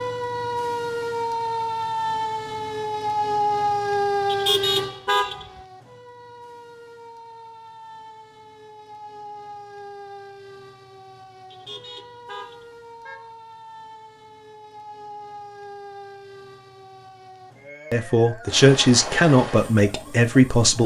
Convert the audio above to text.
Therefore, the churches cannot but make every possible